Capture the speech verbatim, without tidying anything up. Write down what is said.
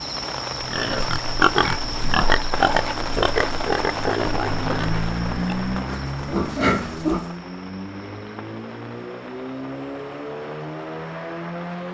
(no speech)